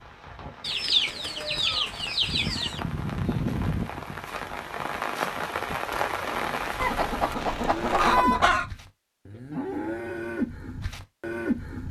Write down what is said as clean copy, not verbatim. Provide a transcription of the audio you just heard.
(no speech)